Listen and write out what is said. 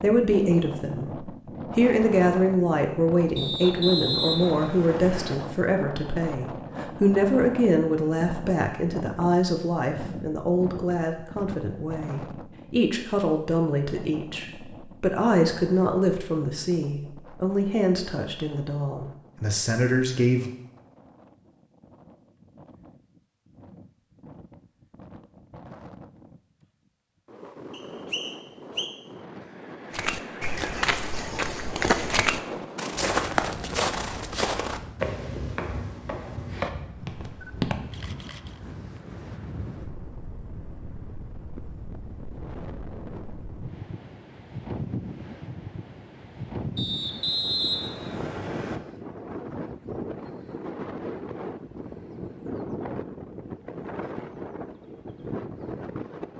There would be 8 of them. Here in the gathering light were waiting 8 women or more who were destined forever to pay, who never again would laugh back into the eyes of life in the old glad, confident way. Each huddled dumbly to each, but eyes could not lift from the sea, only hands touched in the dawn. And the senators gave